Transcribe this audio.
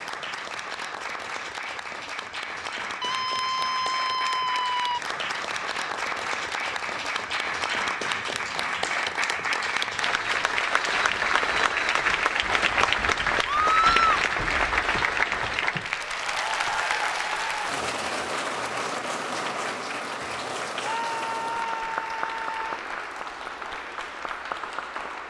(no speech)